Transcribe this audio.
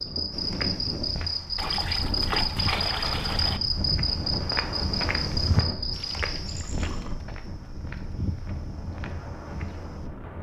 (no speech)